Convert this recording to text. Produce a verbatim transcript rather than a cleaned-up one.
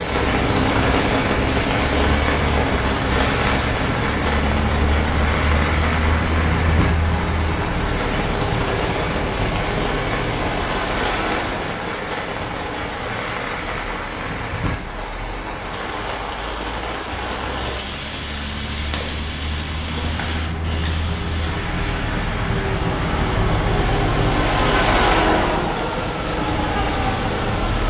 (no speech)